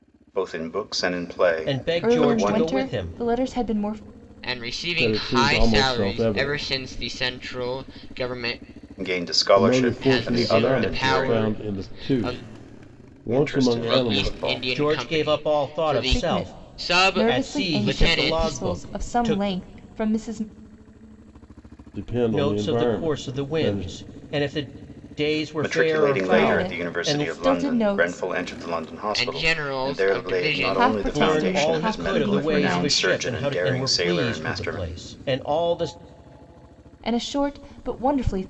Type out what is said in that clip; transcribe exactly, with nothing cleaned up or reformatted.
both in books and in play, and begged Early George to go with him. The letters had been more... and receiving high salaries ever since the central government gained a scholarship and the other the power of the East Indian George Company gave up all thought of self. Sub at sea, lieutenant of some length from Missus Depend notes on the of the course of the winds, and if the days were fair or foul. Later at the University of London, Grenfell entered the London Hospital, and, and there laid not only the foundation of his medical renowned surgeon and daring sailor and master, and all this, and a short but wonderfully